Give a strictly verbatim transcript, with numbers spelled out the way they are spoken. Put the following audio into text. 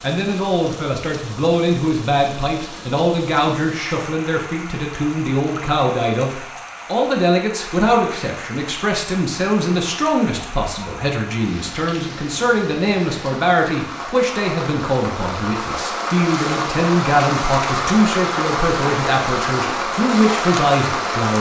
And then an old fella starts blowing into his bagpipes, and all the gougers shuffling their feet to the tune the old cow died of. All the delegates, without exception, expressed themselves in the strongest possible heterogeneous terms concerning the nameless barbarity which they had been called upon to witness, feel beneath ten-gallon pot with two circular perforated apertures through which was eyes of flour